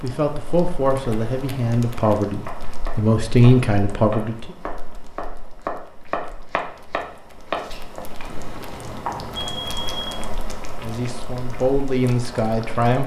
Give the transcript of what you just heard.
We felt the full force of the heavy hand of poverty, the most stinging kind of poverty too. As he swung boldly in the sky, triumph